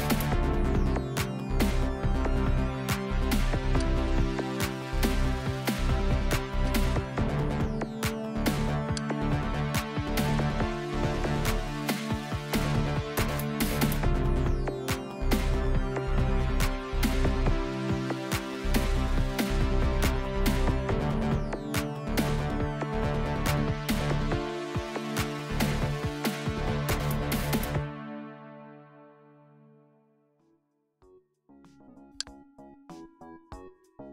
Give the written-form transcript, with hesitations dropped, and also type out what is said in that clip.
(no speech)